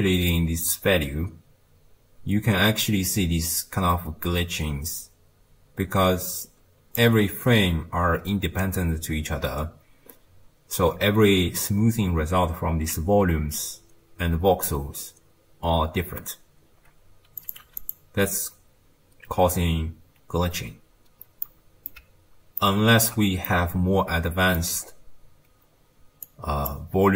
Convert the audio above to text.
in this value, you can actually see this kind of glitchings because every frame are independent to each other. So every smoothing result from these volumes and voxels are different. That's causing glitching. Unless we have more advanced volume